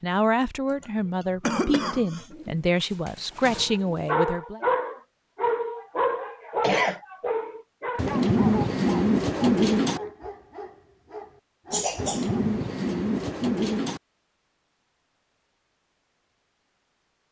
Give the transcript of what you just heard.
An hour afterward, her mother peeped in, and there she was, scratching away with her black...